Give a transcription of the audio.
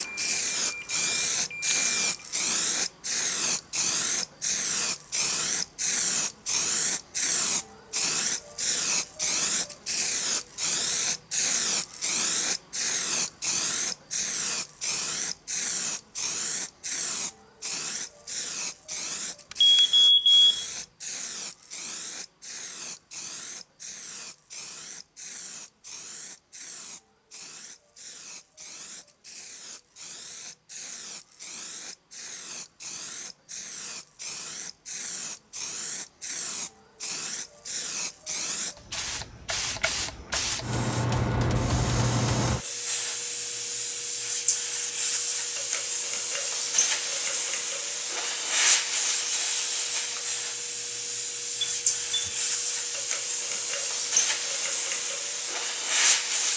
(no speech)